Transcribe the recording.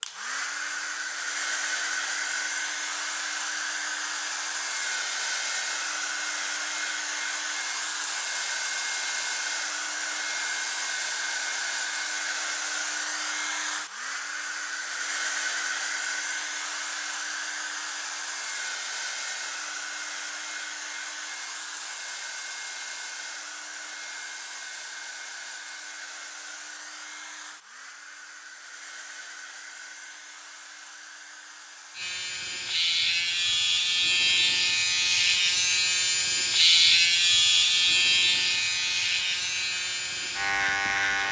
(no speech)